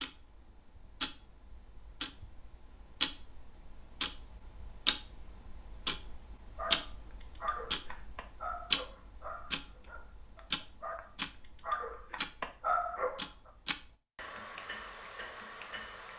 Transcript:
(no speech)